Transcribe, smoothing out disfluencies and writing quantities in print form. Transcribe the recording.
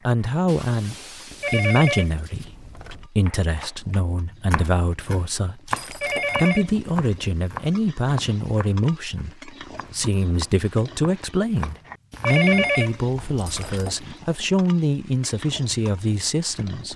and how an imaginary interest known and devout for such can be the origin of any passion or emotion seems difficult to explain. Many able philosophers have shown the insufficiency of these systems